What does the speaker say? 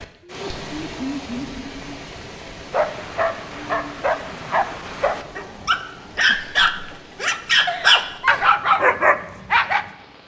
(no speech)